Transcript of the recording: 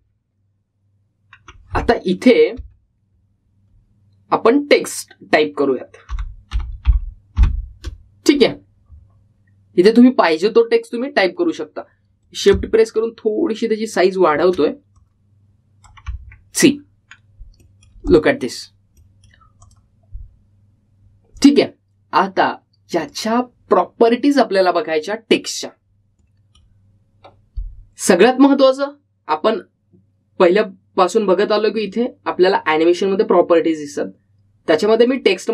आता इथे आपण टेक्स्ट टाइप करूयात. ठीक आहे, इथे तुम्ही पाहिजे तो टेक्स्ट तुम्ही टाइप करू शकता. शिफ्ट प्रेस करून थोडीशी त्याची size वाढवतोय. C, look at this. ठीक आहे, आता याच्या प्रॉपर्टीज आपल्याला बघायच्या टेक्स्टच्या. सगळ्यात महत्वाचं आपण पहिल्यापासून बघत आलो की इथे आपल्याला ॲनिमेशन मध्ये प्रॉपर्टीज दिसतात. त्याच्यामध्ये मी टेक्स्ट